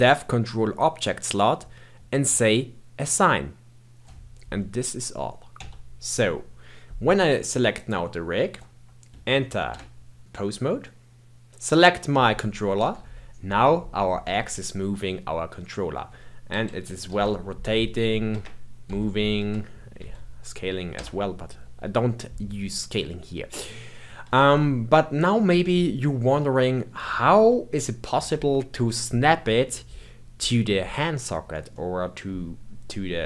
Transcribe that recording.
dev-control object slot and say assign. And this is all. So when I select now the rig, enter pose mode, select my controller, now our X is moving our controller and it is well rotating, moving, scaling as well, but I don't use scaling here. But now maybe you're wondering, how is it possible to snap it to the hand socket or to the